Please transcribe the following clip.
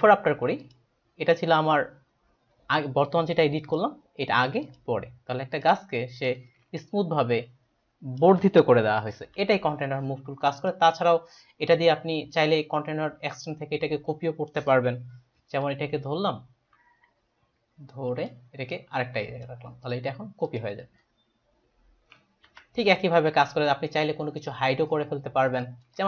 Before after করি, এটা ছিল আমার আগে, বর্তমান যেটা এডিট করলাম এটা আগে পরে। তাহলে একটা গাছকে সে স্মুথভাবে বর্ধিত করে দেওয়া হয়েছে, এটাই কন্টেনার মুভ টুল কাজ করে। তাছাড়াও এটা দিয়ে আপনি চাইলে কন্টেনার এক্সটেন্ড থেকে এটাকে কপিও করতে পারবেন। যেমন এটাকে ধরলাম, ধরে এটাকে আরেকটা জায়গায় রাখলাম, তাহলে এটা এখন কপি হয়ে যাবে। ঠিক একইভাবে কাজ করে। আপনি চাইলে কোনো কিছু হাইডও করে ফেলতে পারবেন।